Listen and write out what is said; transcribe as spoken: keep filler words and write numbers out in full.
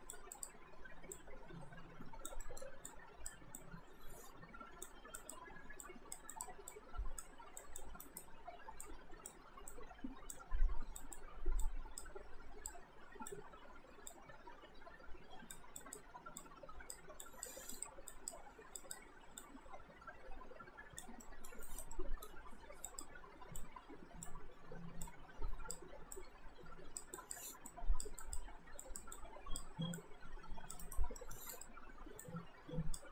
(no speech)